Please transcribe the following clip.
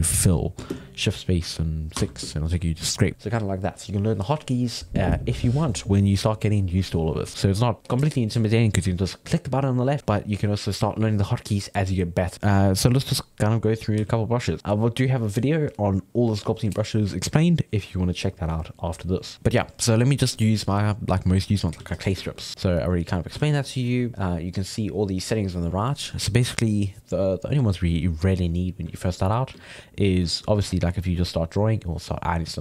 fill shift space and 6, and it'll take you to scrape. So kind of like that. So you can learn the hotkeys if you want when you start getting used to all of this. So it's not completely intimidating because you can just click the button on the left, but you can also start learning the hotkeys as you get better. So let's just kind of go through a couple of brushes. I do have a video on all the sculpting brushes explained if you want to check that out after this. But yeah, so let me just use my most used ones, like clay strips. So I already kind of explained that to you. You can see all these settings on the right. So basically the only ones you really need when you first start out is obviously like if you just start drawing or start adding stuff